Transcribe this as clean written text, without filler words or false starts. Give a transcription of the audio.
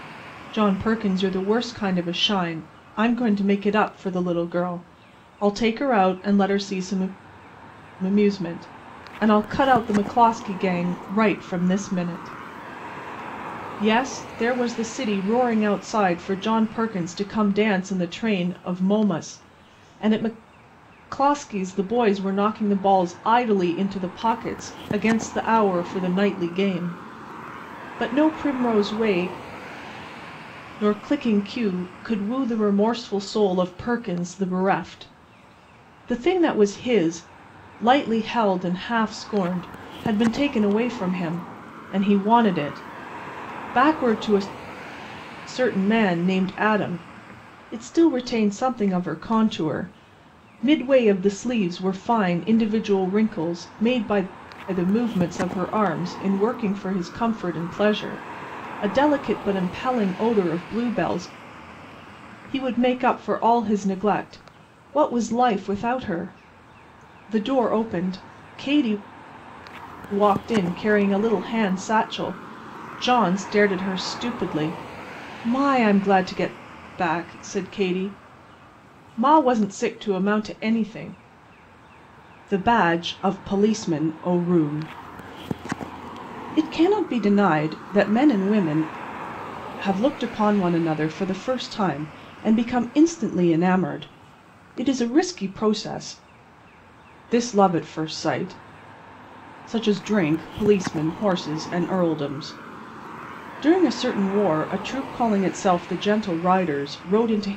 John Perkins, you're the worst kind of a shine. I'm going to make it up for the little girl. I'll take her out and let her see some amusement. And I'll cut out the McCloskey gang right from this minute." Yes, there was the city roaring outside for John Perkins to come dance in the train of Momus, and at McCloskey's the boys were knocking the balls idly into the pockets against the hour for the nightly game. But no Primrose Way nor clicking cue could woo the remorseful soul of Perkins the bereft. The thing that was his, lightly held and half scorned, had been taken away from him, and he wanted it. Backward to a certain man named Adam, it still retained something of her contour. Midway of the sleeves were fine individual wrinkles made by the movements of her arms in working for his comfort and pleasure, a delicate but impelling odor of bluebells. He would make up for all his neglect. What was life without her? The door opened. Katy walked in carrying a little hand satchel. John stared at her stupidly. "My, I'm glad to get back," said Katy. "Ma wasn't sick to amount to anything." The badge of Policeman O'Roon. It cannot be denied that men and women have looked upon one another for the first time and become instantly enamored. It is a risky process, this love at first sight, such as drink, policemen, horses, and earldoms. During a certain war, a troop calling itself the Gentle Riders rode into